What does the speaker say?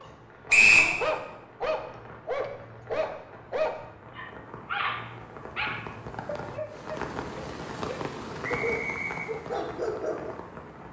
(no speech)